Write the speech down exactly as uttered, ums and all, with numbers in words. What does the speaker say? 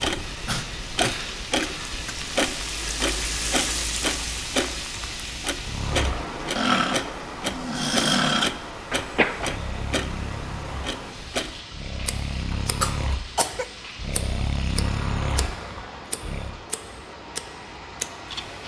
(no speech)